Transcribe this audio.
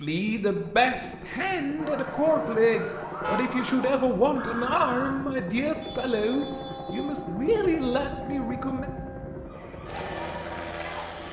Be the best hand at a cork leg, but if you should ever want an arm, my dear fellow, you must really let me recommend...